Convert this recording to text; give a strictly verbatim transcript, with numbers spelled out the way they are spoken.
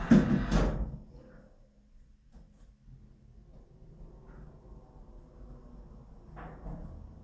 (no speech)